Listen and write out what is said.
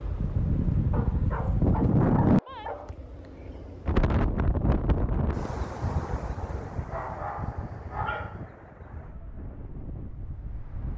(no speech)